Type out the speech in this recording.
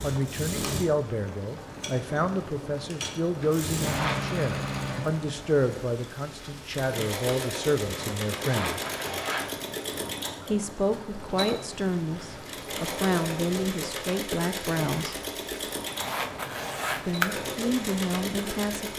On returning to the albergo, I found the professor still dozing in his chair, undisturbed by the constant chatter of all the servants and their friends. He spoke with quiet sternness, a frown bending his straight black brows. Then he beheld impassively.